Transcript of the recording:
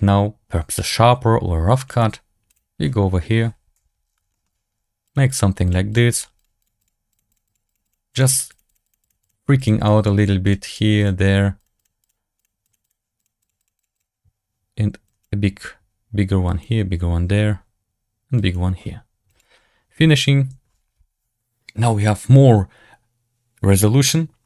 Now, perhaps a sharper or a rough cut. We go over here, make something like this. Just freaking out a little bit here, there. And a bigger one here, bigger one there, and big one here. Finishing. Now we have more resolution.